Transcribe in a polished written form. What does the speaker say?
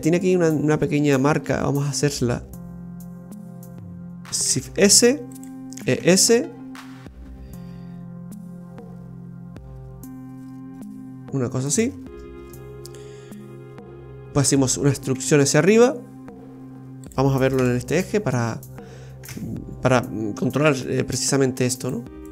Tiene aquí una pequeña marca. Vamos a hacerla. Shift S, ES. Una cosa así. Pues hacemos una instrucción hacia arriba. Vamos a verlo en este eje para controlar precisamente esto, ¿no?